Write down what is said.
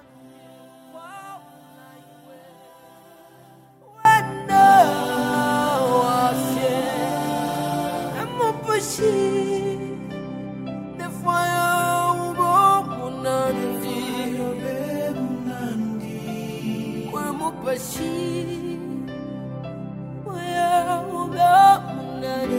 (no speech)